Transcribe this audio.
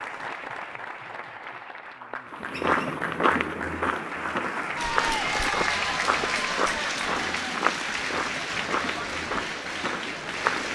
(no speech)